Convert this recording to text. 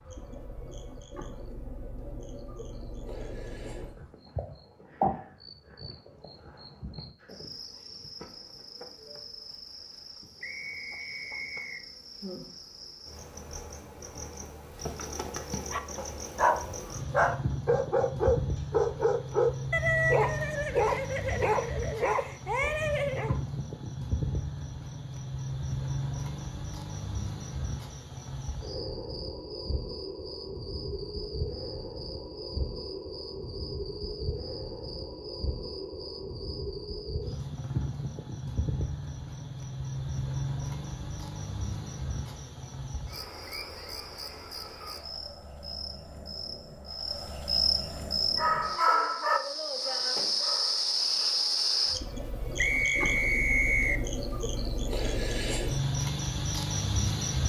(no speech)